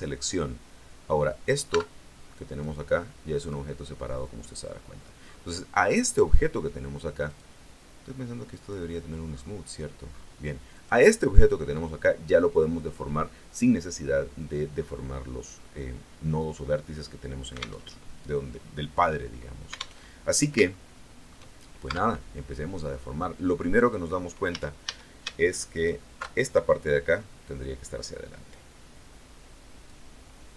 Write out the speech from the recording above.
selección. Ahora, esto que tenemos acá ya es un objeto separado, como usted se da cuenta. Entonces, a este objeto que tenemos acá, estoy pensando que esto debería tener un smooth, ¿cierto? Bien, a este objeto que tenemos acá ya lo podemos deformar sin necesidad de deformar los nodos o vértices que tenemos en el otro, del padre, digamos. Así que, pues nada, empecemos a deformar. Lo primero que nos damos cuenta es que esta parte de acá tendría que estar hacia adelante.